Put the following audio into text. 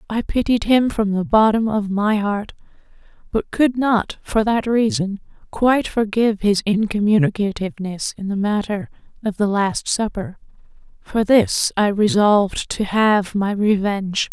I pitied him from the bottom of my heart, but could not, for that reason, quite forgive his incommunicativeness in the matter of the Last Supper. For this I resolved to have my revenge.